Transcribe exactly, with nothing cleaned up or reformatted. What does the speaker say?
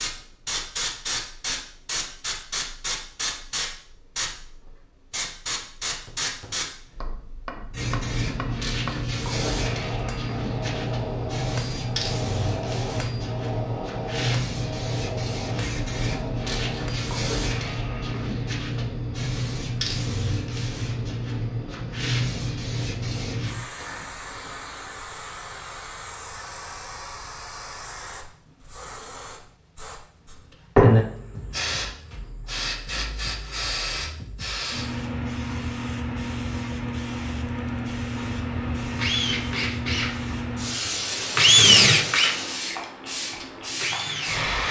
Kenneth.